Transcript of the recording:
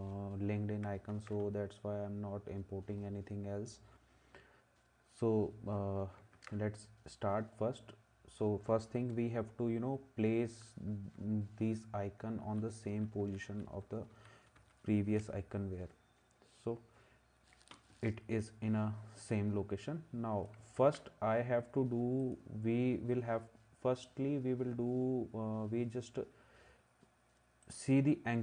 LinkedIn icon, so that's why I'm not importing anything else. So let's start first. So first thing, we have to place this icon on the same position of the previous icon where, so it is in a same location. Now first I have to do, we just see the anchor